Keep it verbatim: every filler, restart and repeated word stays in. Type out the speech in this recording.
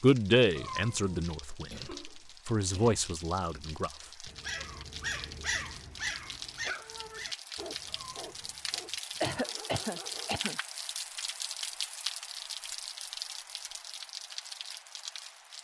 "Good day," answered the North Wind, for his voice was loud and gruff.